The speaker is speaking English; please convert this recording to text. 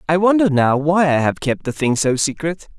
I wonder now why I have kept the thing so secret.